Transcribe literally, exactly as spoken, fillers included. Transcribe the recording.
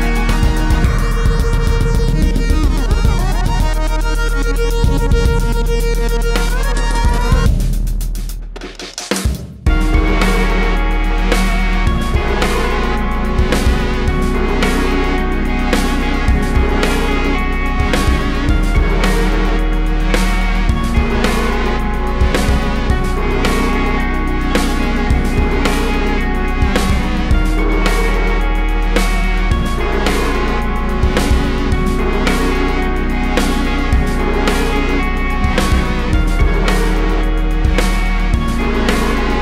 (no speech)